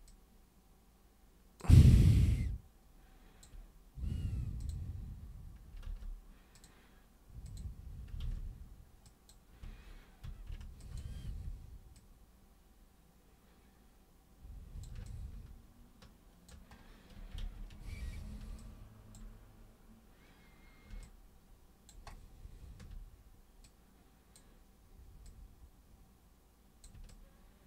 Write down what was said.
(no speech)